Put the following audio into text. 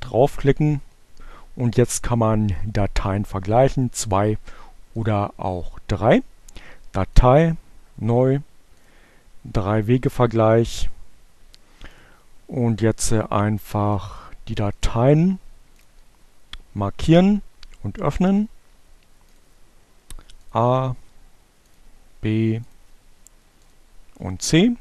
draufklicken und jetzt kann man Dateien vergleichen, 2 oder auch 3. Datei, neu, 3-Wege-Vergleich und jetzt einfach die Dateien markieren und öffnen. A, B und C.